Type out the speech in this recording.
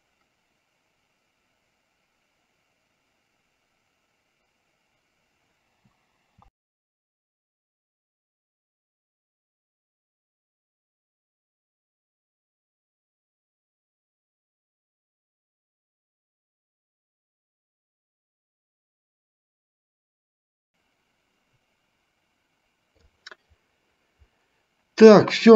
Так, все.